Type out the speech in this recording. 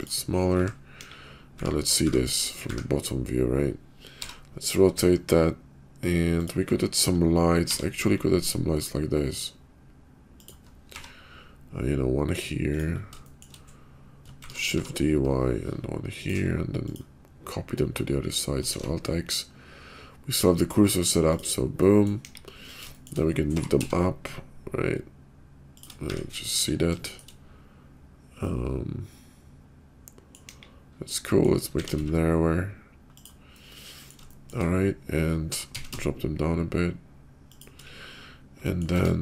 bit smaller. Now let's see this from the bottom view, right? Let's rotate that, and we could add some lights. Actually could add some lights like this. You know, one here, Shift DY, and one here, and then copy them to the other side. So Alt X. We still have the cursor set up, so boom. Then we can move them up, right? Just see that. That's cool. Let's make them narrower. Alright, and drop them down a bit. And then